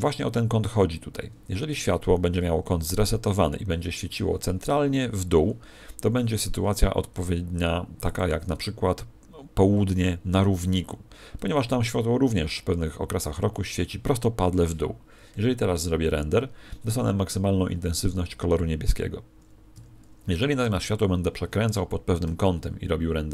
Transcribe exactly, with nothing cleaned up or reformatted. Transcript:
Właśnie o ten kąt chodzi tutaj. Jeżeli światło będzie miało kąt zresetowany i będzie świeciło centralnie w dół, to będzie sytuacja odpowiednia, taka jak na przykład południe na równiku, ponieważ tam światło również w pewnych okresach roku świeci prostopadle w dół. Jeżeli teraz zrobię render, dostanę maksymalną intensywność koloru niebieskiego. Jeżeli natomiast światło będę przekręcał pod pewnym kątem i robił render,